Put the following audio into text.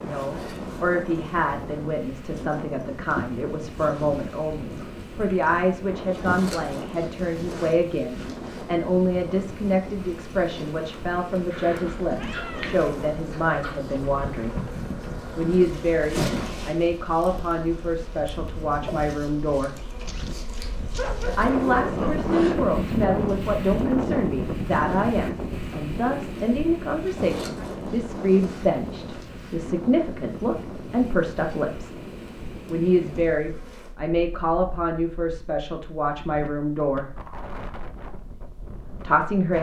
or if he had been witness to something of the kind, it was for a moment only, for the eyes which had gone blank had turned his way again, and only a disconnected expression which fell from the judge's lips showed that his mind had been wandering. When he is buried, I may call upon you for a special to watch my room door. I'm the last person in the world to meddle with what don't concern me, that I am. And thus, ending the conversation, Miss Greaves vanished, with significant look and pursed-up lips. When he is buried, I may call upon you for a special to watch my room door. Tossing her